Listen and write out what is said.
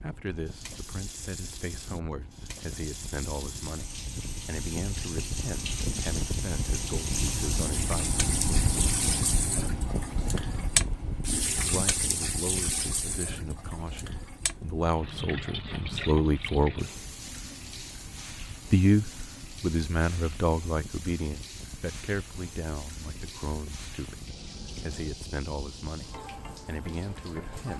After this, the prince set his face homeward, as he had spent all his money, and he began to repent of having spent his gold pieces on his bike. His rifle was lowered to a position of caution, and the loud soldier came slowly forward. The youth, with his manner of dog-like obedience, sat carefully down like the crone stooping, as he had spent all his money, and he began to repent